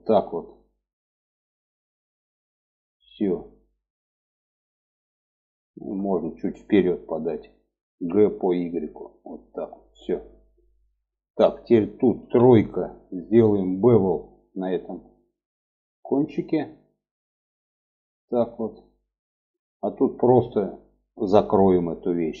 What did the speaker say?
Так вот. Все. Можно чуть вперед подать. Г по Y. Вот так вот. Все. Так, теперь тут тройка. Сделаем бевел на этом кончике. Так вот. А тут просто закроем эту вещь.